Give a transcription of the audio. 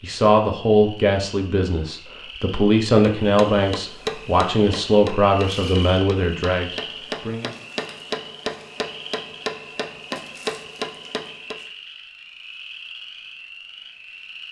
He saw the whole ghastly business, the police on the canal banks watching the slow progress of the men with their drags.